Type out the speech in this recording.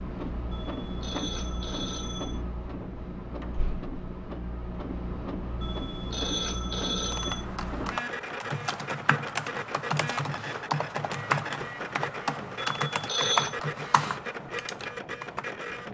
(no speech)